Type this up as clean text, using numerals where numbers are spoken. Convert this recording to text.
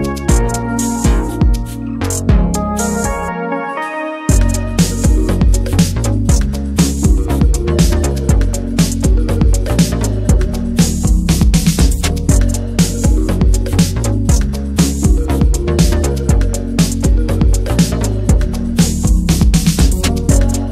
(no speech)